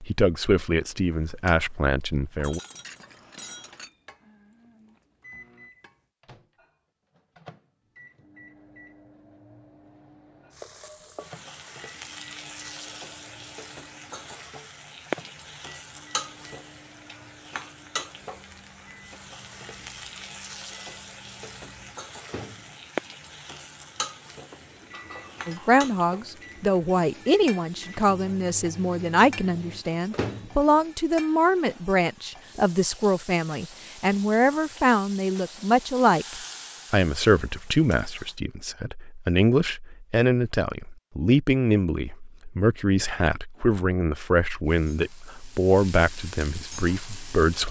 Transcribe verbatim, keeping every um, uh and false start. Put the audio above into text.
He tugged swiftly at Stephen's ash plant in farewell. Groundhogs, though why anyone should call them this is more than I can understand, belong to the marmot branch of the squirrel family, and wherever found they look much alike. I am a servant of two masters, Stephen said, an English and an Italian. Leaping nimbly, Mercury's hat quivering in the fresh wind that bore back to them his brief bird